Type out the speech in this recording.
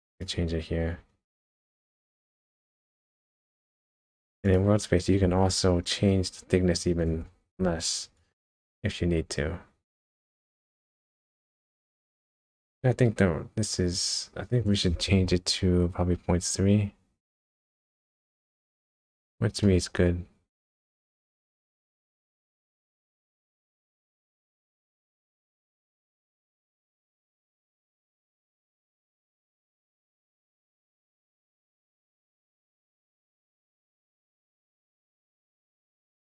I change it here. And in Worldspace, you can also change the thickness even less if you need to. I think though I think we should change it to probably 0.3. 0.3 is good.